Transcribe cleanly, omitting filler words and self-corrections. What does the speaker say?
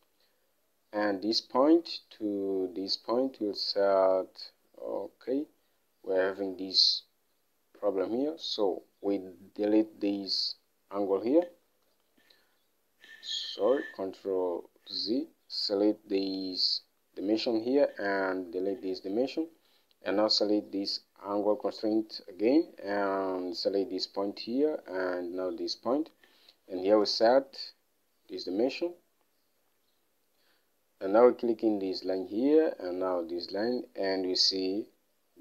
and this point to this point will set. Okay, we're having this problem here, so we delete this angle here. Sorry, Control Z, select this dimension here and delete this dimension, and now select this angle constraint again and select this point here and now this point, and here we set this dimension, and now we click in this line here and now this line, and we see